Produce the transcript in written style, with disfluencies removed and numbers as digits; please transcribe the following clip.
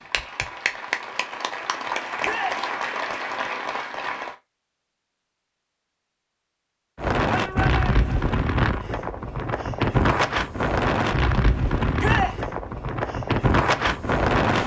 (no speech)